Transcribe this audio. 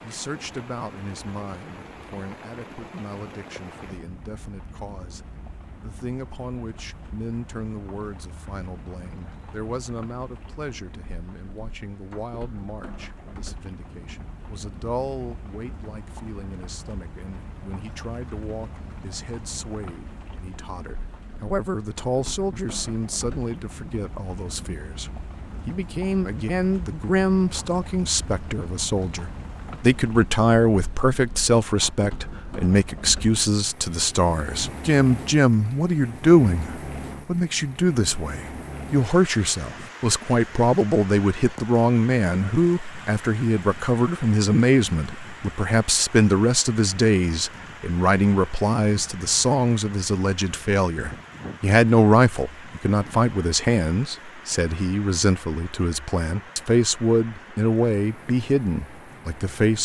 He searched about in his mind for an adequate malediction for the indefinite cause, the thing upon which men turn the words of final blame. There was an amount of pleasure to him in watching the wild march of this vindication. It was a dull, weight-like feeling in his stomach, and when he tried to walk, his head swayed and he tottered. However, the tall soldier seemed suddenly to forget all those fears. He became again the grim, stalking specter of a soldier. They could retire with perfect self-respect and make excuses to the stars. Jim, what are you doing? What makes you do this way? You'll hurt yourself. It was quite probable they would hit the wrong man who, after he had recovered from his amazement, would perhaps spend the rest of his days in writing replies to the songs of his alleged failure. He had no rifle. He could not fight with his hands, said he resentfully to his plan. His face would, in a way, be hidden, like the face